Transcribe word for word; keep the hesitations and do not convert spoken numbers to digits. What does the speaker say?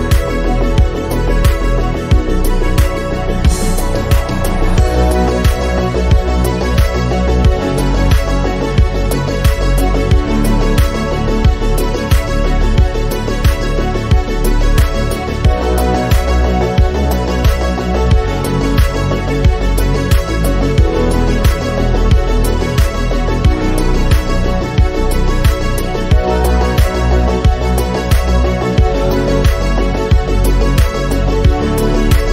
(no speech)